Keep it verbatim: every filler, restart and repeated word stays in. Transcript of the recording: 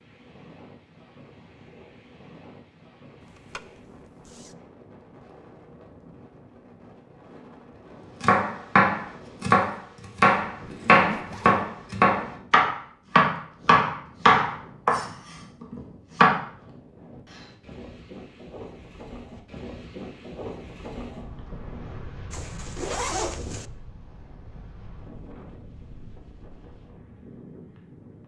(no speech)